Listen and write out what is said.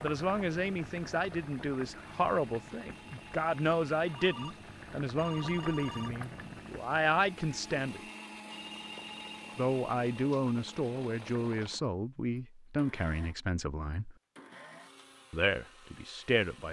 But as long as Amy thinks I didn't do this horrible thing, God knows I didn't, and as long as you believe in me, I can stand it. Though I do own a store where jewelry is sold, we don't carry an expensive line. There, to be stared at by